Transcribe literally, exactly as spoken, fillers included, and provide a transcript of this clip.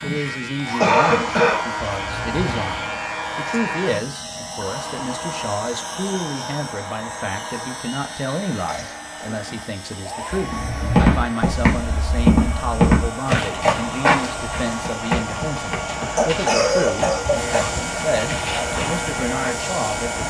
it is as easy as that, because it is that. The truth is, of course, that Mister Shaw is cruelly hampered by the fact that he cannot tell any lie unless he thinks it is the truth. I find myself under the same intolerable bondage, ingenious defense of the indefensible. If it were true, as has been said, that Mister Bernard Shaw lived